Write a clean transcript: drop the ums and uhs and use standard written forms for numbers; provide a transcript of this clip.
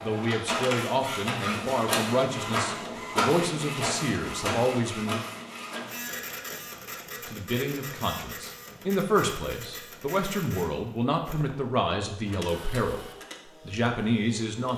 Though we have strayed often and far from righteousness, the voices of the seers have always been to the bidding of conscience. In the first place, the Western world will not permit the rise of the yellow peril. The Japanese is not